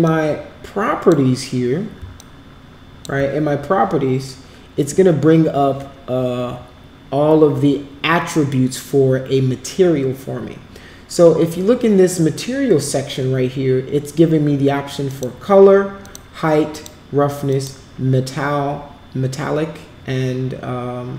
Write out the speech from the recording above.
my properties here, right? In my properties, it's going to bring up all of the attributes for a material for me. So if you look in this material section right here, it's giving me the option for color, height, roughness, metallic, and